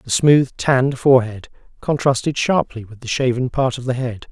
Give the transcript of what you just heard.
The smooth, tanned forehead contrasted sharply with the shaven part of the head,